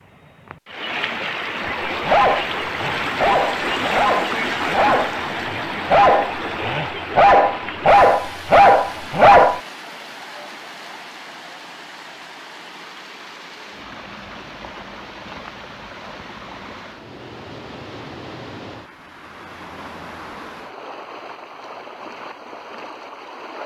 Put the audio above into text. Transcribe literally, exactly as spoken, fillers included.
(no speech)